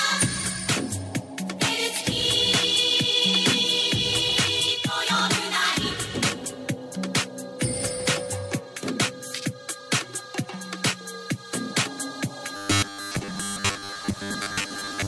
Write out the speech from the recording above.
(no speech)